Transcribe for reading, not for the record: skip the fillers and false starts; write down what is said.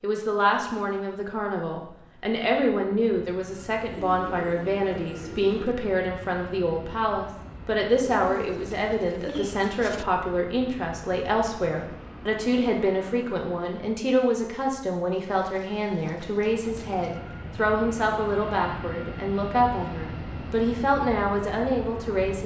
It was the last morning of the carnival, and everyone knew there was a second bonfire of vanities being prepared in front of the old palace. But at this hour it was evident that the center of popular interest lay elsewhere. Gratitude had been a frequent one, and Tito was accustomed, when he felt her hand there, to raise his head, throw himself a little backward, and look up at her. But he felt now as unable to raise